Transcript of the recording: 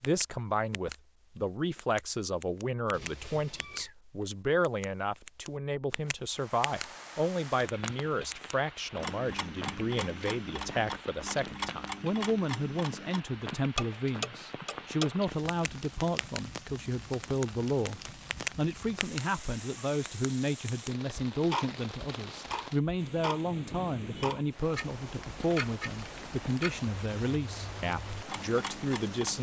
This, combined with the reflexes of a winner of the 20s, was barely enough to enable him to survive. Only by the merest fractional margin did Brienne evade the attack for the second time. When a woman had once entered the Temple of Venus, she was not allowed to depart from it till she had fulfilled the law, and it frequently happened that those to whom nature had been less indulgent than to others remained there a long time before any person offered to perform with them the condition of their release. Jerked through the distance